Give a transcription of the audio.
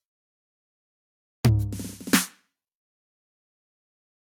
(no speech)